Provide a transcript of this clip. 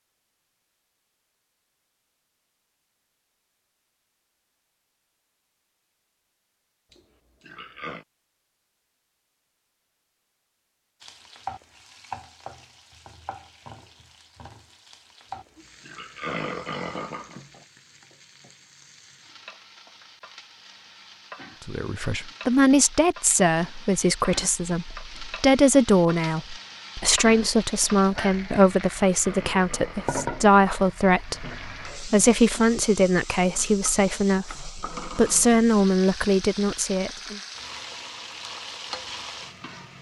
Refresh. The man is dead, sir, was his criticism. Dead as a doornail. A strange sort of smile came over the face of the Count at this direful threat, as if he fancied in that case he was safe enough. But Sir Norman luckily did not see it.